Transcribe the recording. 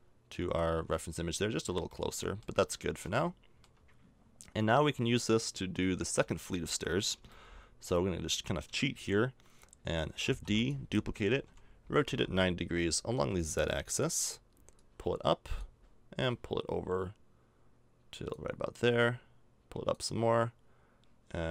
to our reference image there, just a little closer, but that's good for now. And now we can use this to do the second fleet of stairs. So we're going to just kind of cheat here and Shift D, duplicate it, rotate it 9 degrees along the Z axis, pull it up and pull it over to right about there, pull it up some more,